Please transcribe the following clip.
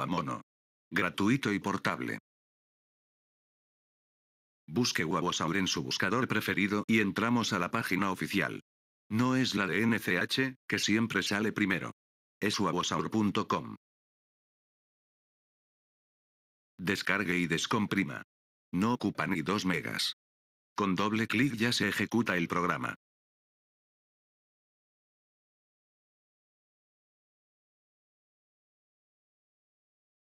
mono. Gratuito y portable. Busque Wabosaur en su buscador preferido y entramos a la página oficial. No es la de NCH, que siempre sale primero. Es wabosaur.com. Descargue y descomprima. No ocupa ni 2 megas. Con doble clic ya se ejecuta el programa.